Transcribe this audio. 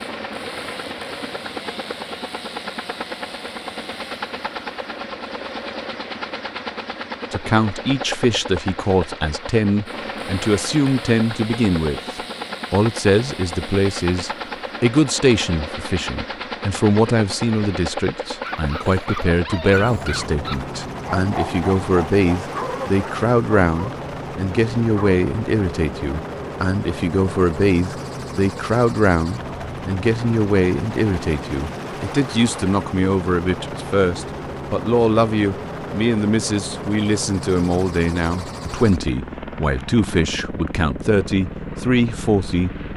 To count each fish that he caught as 10 and to assume 10 to begin with. All it says is the place is a good station for fishing, and from what I've seen of the district, I'm quite prepared to bear out this statement. And if you go for a bathe, they crowd round and get in your way and irritate you. And if you go for a bathe, they crowd round and get in your way and irritate you. It did used to knock me over a bit at first, but Lord love you, me and the missus, we listen to him all day now. 20, while 2 fish would count 30, 3 40,